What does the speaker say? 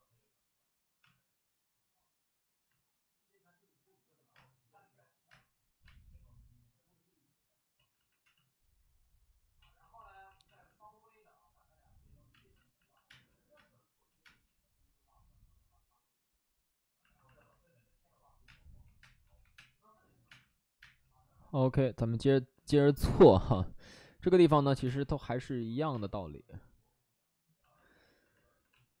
OK， 咱们接着做哈，这个地方呢，其实都还是一样的道理。